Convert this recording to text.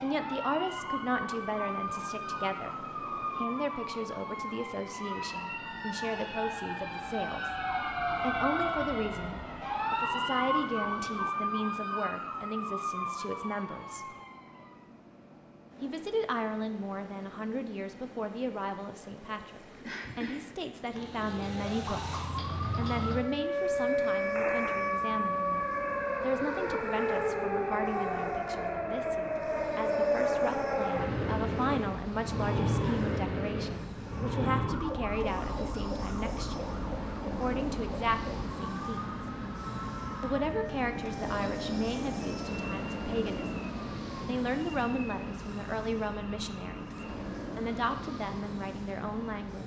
And yet the artists could not do better than to stick together, hand their pictures over to the association, and share the proceeds of the sales, and only for the reason that the society guarantees the means of work and existence to its members. He visited Ireland more than 100 years before the arrival of St. Patrick, and he states that he found there many books, and that he remained for some time in the country examining them. There is nothing to prevent us from regarding the 9 pictures of this year as the first rough plan of a final and much larger scheme of decoration, which will have to be carried out at the same time next year, according to exactly the same themes. But whatever characters the Irish may have used in times of paganism, they learned the Roman letters from the early Roman missionaries, and adopted them in writing their own language